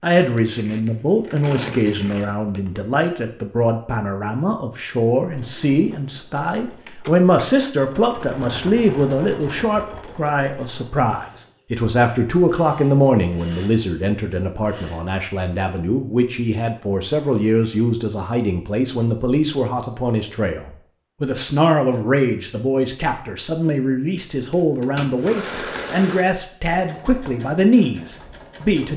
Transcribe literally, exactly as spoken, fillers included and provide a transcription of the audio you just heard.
I had risen in the boat, and was gazing around in delight at the broad panorama of shore and sea and sky, when my sister plucked at my sleeve with a little sharp cry of surprise. It was after two o'clock in the morning when the Lizard entered an apartment on Ashland Avenue, which he had for several years used as a hiding place when the police were hot upon his trail. With a snarl of rage, the boy's captor suddenly released his hold around the waist and grasped Tad quickly by the knees. Beat